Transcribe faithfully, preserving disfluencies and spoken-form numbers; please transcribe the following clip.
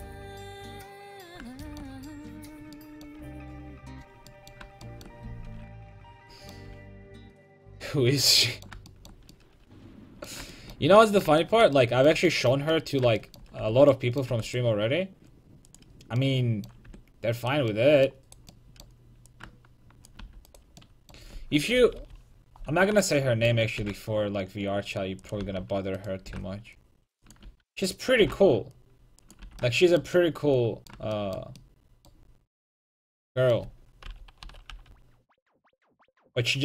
Who is she? You know what's the funny part? Like, I've actually shown her to, like, a lot of people from stream already. I mean, they're fine with it. If you... I'm not gonna say her name, actually, for, like, V R chat. You're probably gonna bother her too much. She's pretty cool. Like, she's a pretty cool, uh... girl. But she